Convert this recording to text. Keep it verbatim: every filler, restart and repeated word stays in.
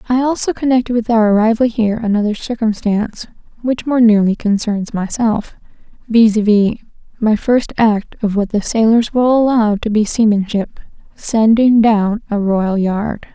I also connected with our arrival here another circumstance, which more nearly concerns myself, vis-a-vis my first act of what the sailors will allow to be seamanship, sending down a royal yard.